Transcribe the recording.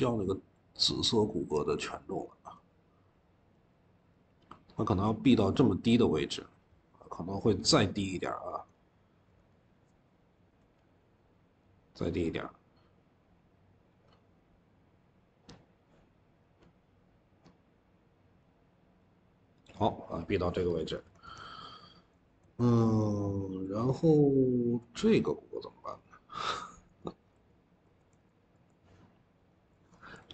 要那个紫色骨骼的权重了。它可能要闭到这么低的位置，可能会再低一点啊，再低一点。好啊，闭到这个位置。然后这个骨骼怎么办呢？